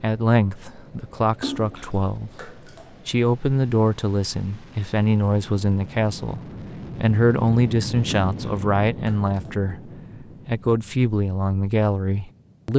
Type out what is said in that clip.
At length the clock struck 12. She opened the door to listen, if any noise was in the castle, and heard only distant shouts of riot and laughter echoed feebly along the gallery.